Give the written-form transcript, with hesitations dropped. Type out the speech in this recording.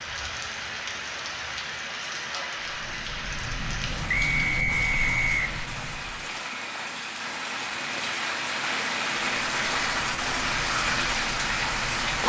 (no speech)